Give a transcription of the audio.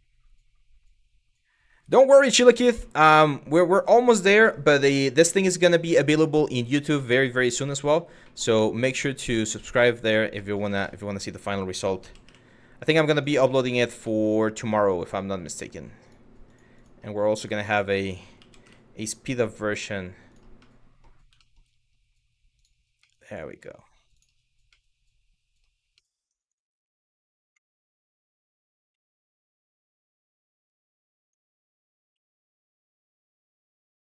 Don't worry, Chilakith, we're almost there, but this thing is going to be available in YouTube very, very soon as well. So make sure to subscribe there if you wanna see the final result. I think I'm going to be uploading it for tomorrow, if I'm not mistaken. And we're also going to have a speed up version. There we go.